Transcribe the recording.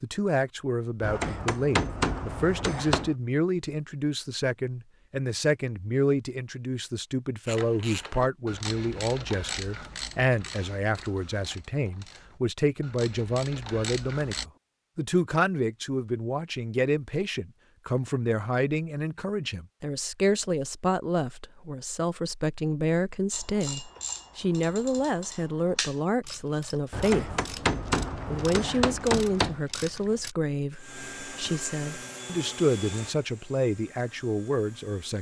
The two acts were of about equal length. The first existed merely to introduce the second, and the second merely to introduce the stupid fellow whose part was nearly all gesture, and, as I afterwards ascertained, was taken by Giovanni's brother Domenico. The two convicts who have been watching get impatient, come from their hiding, and encourage him. There is scarcely a spot left where a self-respecting bear can stay. She nevertheless had learnt the lark's lesson of faith. And when she was going into her chrysalis grave, she said, understood that in such a play the actual words are of